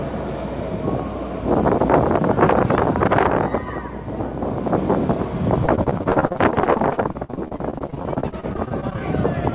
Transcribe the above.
(no speech)